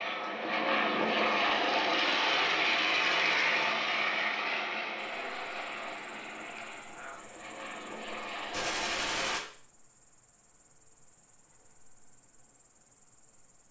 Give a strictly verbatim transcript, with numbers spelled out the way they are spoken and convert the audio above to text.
(no speech)